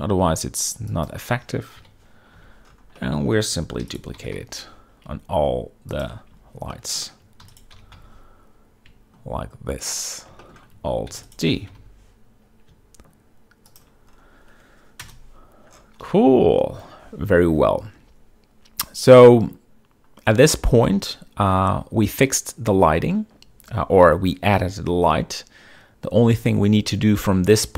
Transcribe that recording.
Otherwise, it's not effective. And we're simply duplicate it on all the lights. Like this. Alt-D. Cool. Very well. So at this point, we fixed the lighting, or we added the light. The only thing we need to do from this